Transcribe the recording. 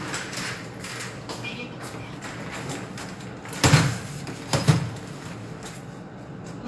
(no speech)